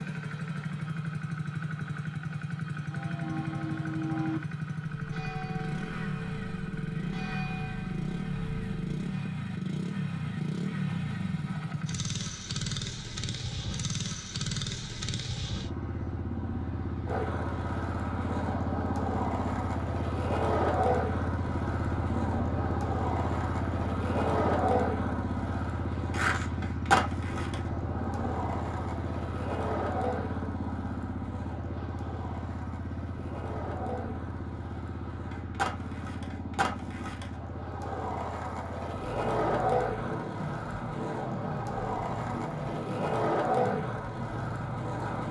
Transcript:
(no speech)